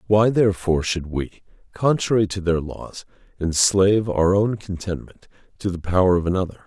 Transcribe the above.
Why therefore should we, contrary to their laws, enslave our own contentment to the power of another?